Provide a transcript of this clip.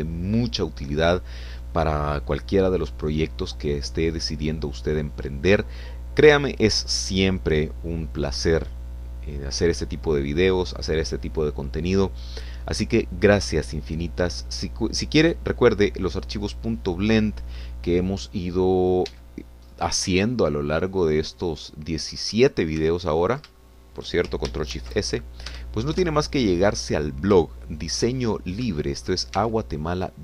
de mucha utilidad para cualquiera de los proyectos que esté decidiendo usted emprender. Créame, es siempre un placer hacer este tipo de videos, hacer este tipo de contenido. Así que gracias infinitas. Si quiere, recuerde los archivos .blend que hemos ido haciendo a lo largo de estos 17 videos ahora. Por cierto, Ctrl+Shift+S. Pues no tiene más que llegarse al blog Diseño Libre. Esto es a Guatemala